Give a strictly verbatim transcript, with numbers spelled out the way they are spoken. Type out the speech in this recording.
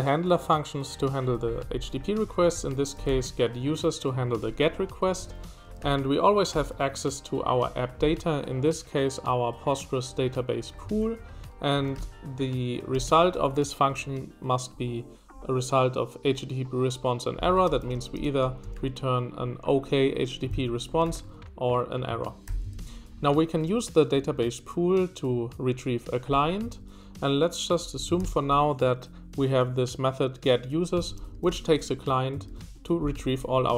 handler functions to handle the H T T P requests, in this case get users to handle the GET request. And we always have access to our app data, in this case our Postgres database pool, and the result of this function must be a result of H T T P response and error. That means we either return an OK H T T P response or an error. Now we can use the database pool to retrieve a client, and let's just assume for now that we have this method getUsers, which takes a client to retrieve all our